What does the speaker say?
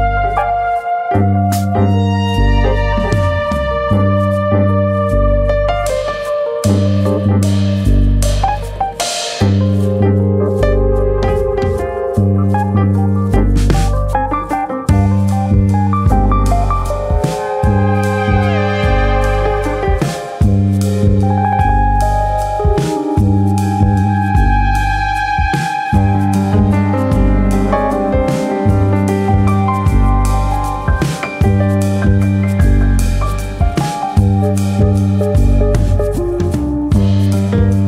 (no speech)